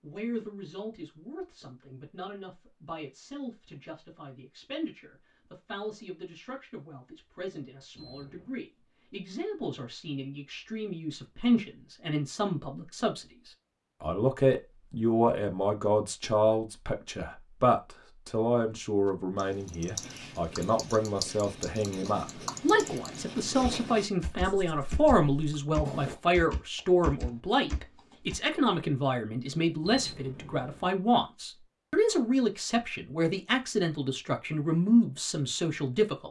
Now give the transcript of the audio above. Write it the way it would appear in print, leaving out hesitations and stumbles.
where the result is worth something, but not enough by itself to justify the expenditure, the fallacy of the destruction of wealth is present in a smaller degree. Examples are seen in the extreme use of pensions and in some public subsidies. I look at your and my God's child's picture, but till I am sure of remaining here, I cannot bring myself to hang them up. Likewise, if the self-sufficing family on a farm loses wealth by fire or storm or blight, its economic environment is made less fitted to gratify wants. There is a real exception where the accidental destruction removes some social difficulty.